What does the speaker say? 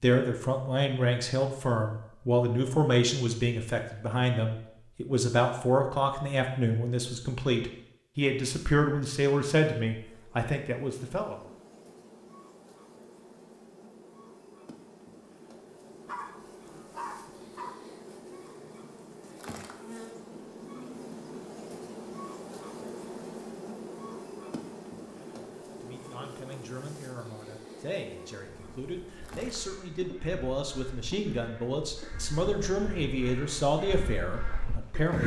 There, their front-line ranks held firm while the new formation was being effected behind them. It was about 4 o'clock in the afternoon when this was complete. He had disappeared when the sailor said to me, "I think that was the fellow." To meet the oncoming German air armada. Say, Jerry concluded, they certainly did pebble us with machine gun bullets. Some other German aviators saw the affair. Apparently